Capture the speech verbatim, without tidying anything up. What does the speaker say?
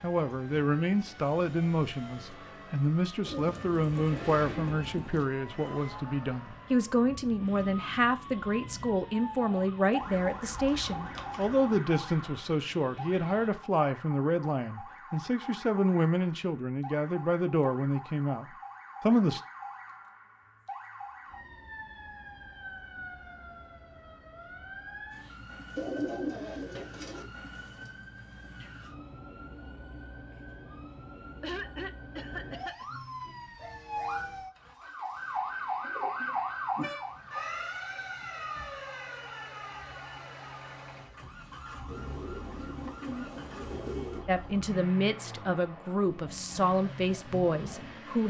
However, they remained stolid and motionless, and the mistress left the room to inquire from her superiors what was to be done. He was going to meet more than half the great school informally right there at the station. Although the distance was so short, he had hired a fly from the Red Lion, and six or seven women and children had gathered by the door when they came out. Some of the into the midst of a group of solemn-faced boys who